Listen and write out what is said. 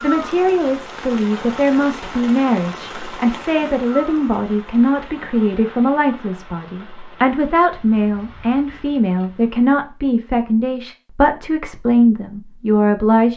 The materialists believe that there must be marriage, and say that a living body cannot be created from a lifeless body, and without male and female there cannot be fecundation. But to explain them, you are obliged